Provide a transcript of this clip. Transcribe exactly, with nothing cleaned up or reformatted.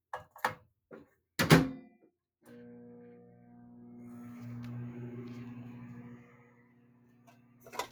(no speech)